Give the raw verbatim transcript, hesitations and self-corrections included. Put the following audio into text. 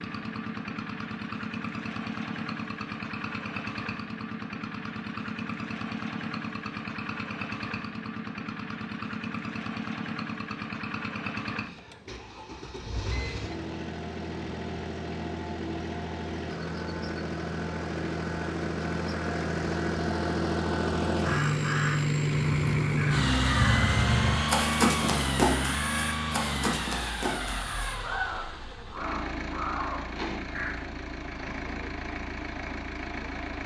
(no speech)